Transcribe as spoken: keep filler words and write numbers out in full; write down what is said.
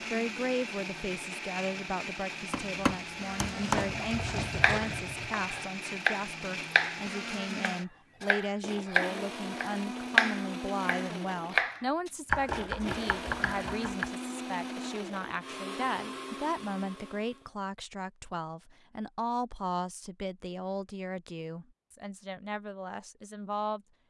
Very grave were the faces gathered about the breakfast table next morning, and very anxious the glances cast on Sir Jasper as he came in, late as usual, looking uncommonly blithe and well. No one suspected, indeed, or had reason to suspect, that she was not actually dead. At that moment the great clock struck twelve, and all paused to bid the old dear adieu. This incident, nevertheless, is involved